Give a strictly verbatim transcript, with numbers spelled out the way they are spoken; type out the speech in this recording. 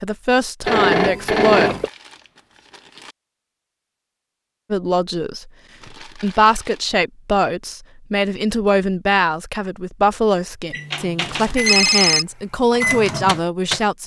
For the first time, they explode. Lodges and basket-shaped boats made of interwoven boughs covered with buffalo skin, clapping their hands and calling to each other with shouts